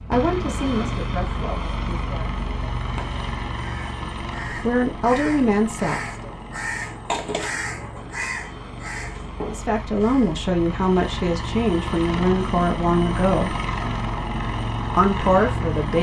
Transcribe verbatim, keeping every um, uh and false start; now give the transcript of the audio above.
I went to see Mister Creflo before, where an elderly man sat. This fact alone will show you how much he has changed from the Runecore of long ago. On tour for the big